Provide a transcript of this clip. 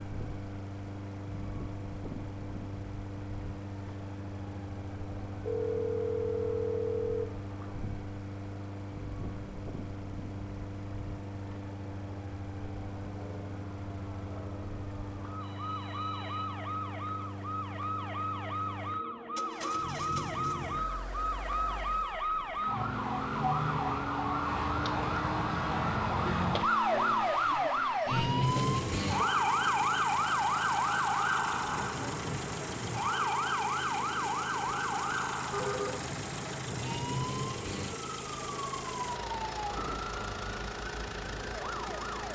(no speech)